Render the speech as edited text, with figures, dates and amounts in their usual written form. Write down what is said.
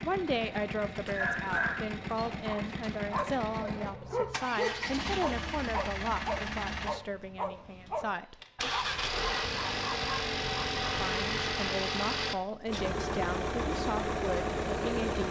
One day I drove the birds out, then crawled in under a sill on the opposite side and hid in a corner of the loft without disturbing anything inside. Finds an old knot hole and digs down through the soft wood, making a deep